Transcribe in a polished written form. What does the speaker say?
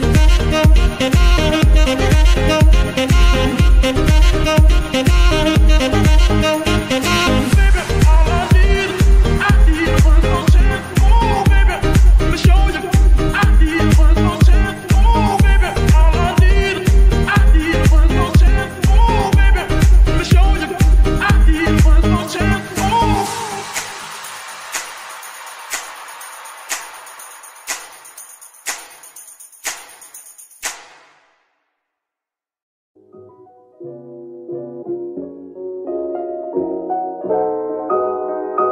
(no speech)